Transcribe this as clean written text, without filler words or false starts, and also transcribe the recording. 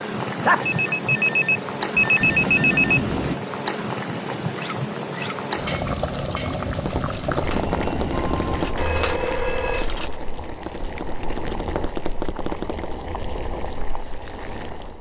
(no speech)